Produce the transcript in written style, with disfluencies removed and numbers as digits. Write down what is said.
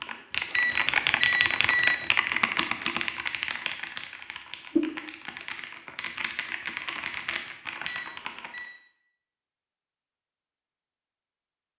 (no speech)